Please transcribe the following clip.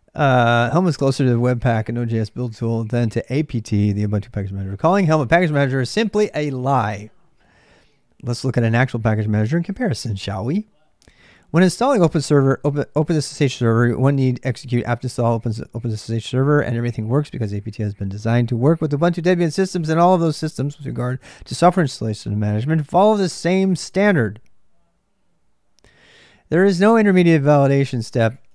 Helm is closer to Webpack, a Node.js build tool, than to APT, the Ubuntu package manager. Calling Helm a package manager is simply a lie. Let's look at an actual package manager in comparison, shall we? When installing OpenSSH server, one need execute apt install OpenSSH server, and everything works because APT has been designed to work with Ubuntu Debian systems, and all of those systems with regard to software installation and management follow the same standard. There is no intermediate validation step